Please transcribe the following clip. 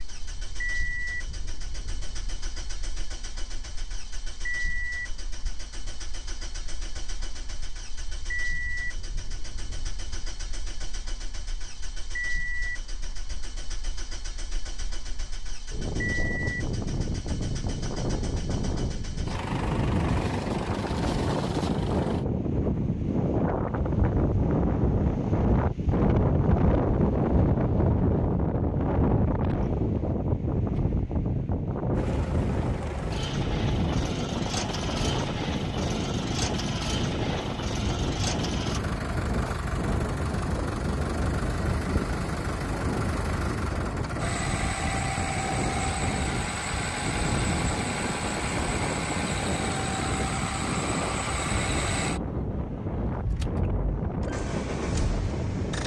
(no speech)